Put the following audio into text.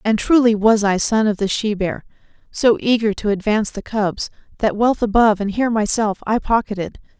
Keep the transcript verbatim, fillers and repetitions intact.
And truly was I son of the she-bear, so eager to advance the cubs, that wealth above and here myself I pocketed,